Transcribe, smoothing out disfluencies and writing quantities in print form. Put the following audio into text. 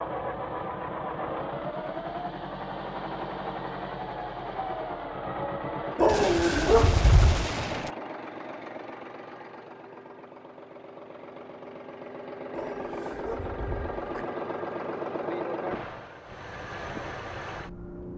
(no speech)